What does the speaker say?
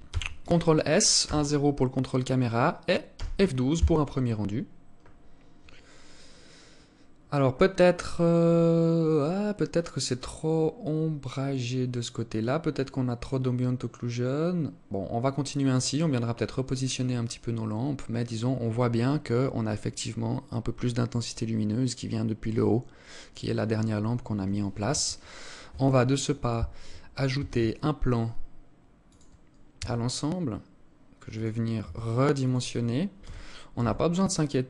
CTRL S, 1,0 pour le contrôle caméra, et F12 pour un premier rendu. Alors peut-être peut-être que c'est trop ombragé de ce côté-là, peut-être qu'on a trop d'ambient occlusion. Bon, on va continuer ainsi, on viendra peut-être repositionner un petit peu nos lampes, mais disons, on voit bien qu'on a effectivement un peu plus d'intensité lumineuse qui vient depuis le haut, qui est la dernière lampe qu'on a mis en place. On va de ce pas ajouter un plan à l'ensemble, que je vais venir redimensionner. On n'a pas besoin de s'inquiéter